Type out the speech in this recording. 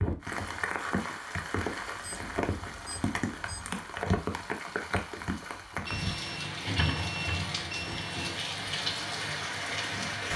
(no speech)